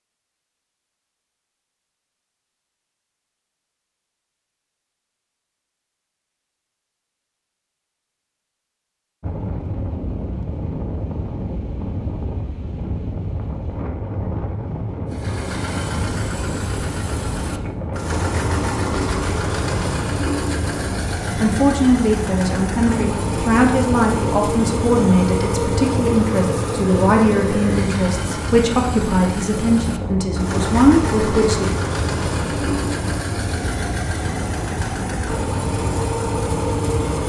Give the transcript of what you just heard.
Unfortunately for his own country, throughout his life he often subordinated its particular interests to the wider European interests which occupied his attention, and this was one with which